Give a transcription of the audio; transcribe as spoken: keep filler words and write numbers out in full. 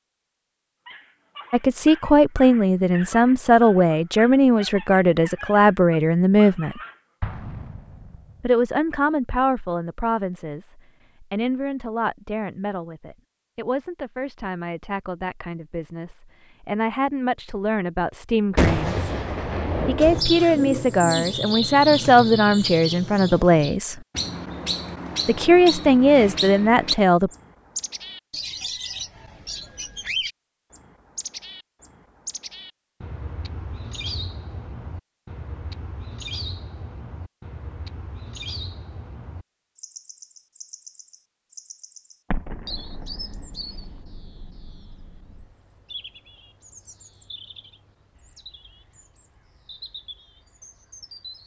I could see quite plainly that in some subtle way Germany was regarded as a collaborator in the movement. But it was uncommon powerful in the provinces, and Inveryn-ta-Lot daren't meddle with it. It wasn't the first time I had tackled that kind of business, and I hadn't much to learn about steam cranes. He gave Peter and me cigars, and we sat ourselves in armchairs in front of the blaze. The curious thing is that in that tale the